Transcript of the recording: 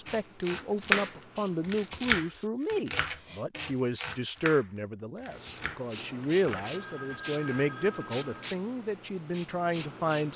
expect to open up a fund of new clues through me. But she was disturbed nevertheless, because she realized that it was going to make difficult a thing that she'd been trying to find